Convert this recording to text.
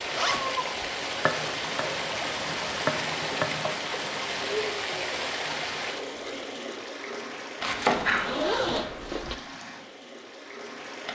(no speech)